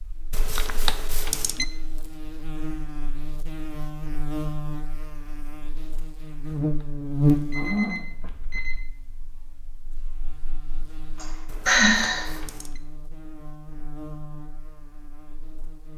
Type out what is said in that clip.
(no speech)